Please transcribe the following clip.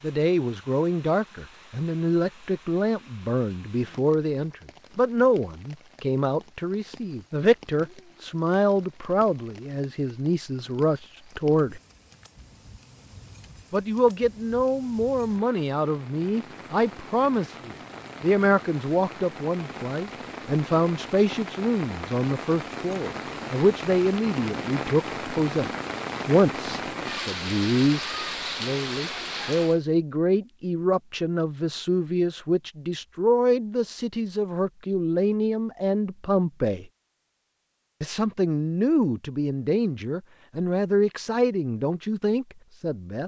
The day was growing darker, and an electric lamp burned before the entrance, but no one came out to receive him. Victor smiled proudly as his nieces rushed toward him. "But you will get no more money out of me, I promise you." The Americans walked up one flight and found spacious rooms on the first floor, of which they immediately took possession. "Once," said Louise slowly, "there was a great eruption of Vesuvius which destroyed the cities of Herculaneum and Pompeii. It's something new to be in danger, and rather exciting, don't you think?" said Beth.